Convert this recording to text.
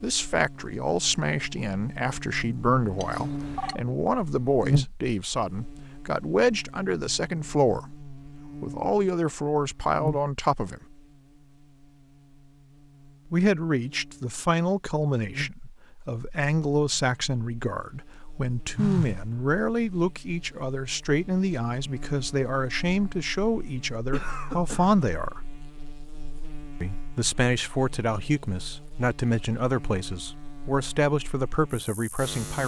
This factory all smashed in after she'd burned a while, and one of the boys, Dave Sodden, got wedged under the second floor, with all the other floors piled on top of him. We had reached the final culmination of Anglo-Saxon regard, when two men rarely look each other straight in the eyes because they are ashamed to show each other how fond they are. The Spanish forts at Alhucemas, not to mention other places, were established for the purpose of repressing piracy.